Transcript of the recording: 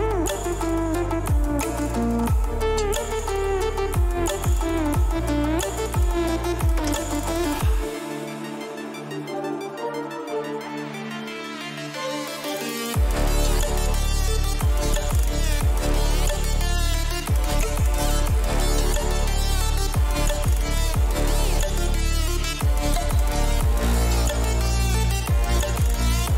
(no speech)